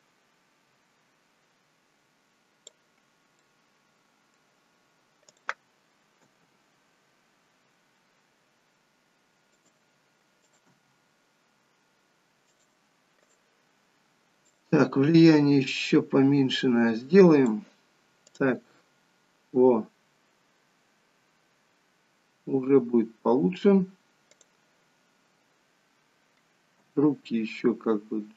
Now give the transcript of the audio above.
Так, влияние еще поменьшенное сделаем. Так, во. Уже будет получше. Руки еще как бы